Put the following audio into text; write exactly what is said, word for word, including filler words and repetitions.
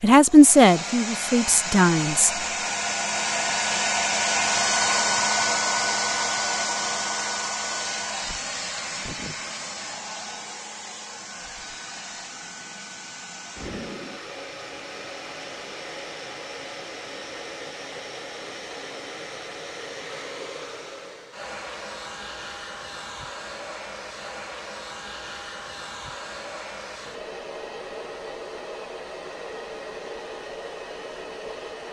It has been said, he who sleeps dines.